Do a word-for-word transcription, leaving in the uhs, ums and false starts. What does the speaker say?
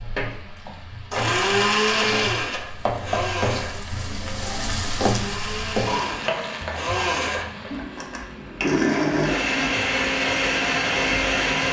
(no speech)